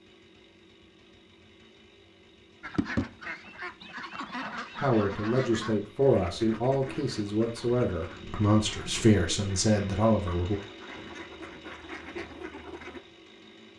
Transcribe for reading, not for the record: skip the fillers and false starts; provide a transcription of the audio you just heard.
Power to legislate for us in all cases whatsoever. Monstrous, fierce, and said that Oliver will